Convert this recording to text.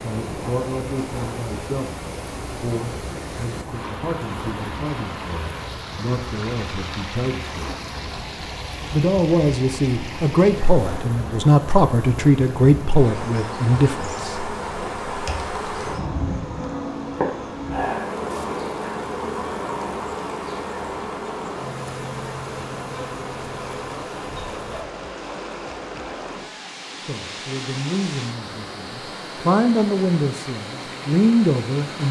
What do myself for fighting for, not for us, but to fight for. Vidal was, you see, a great poet, and it was not proper to treat a great poet with indifference. So, with the moving, climbed on the windowsill, leaned over, and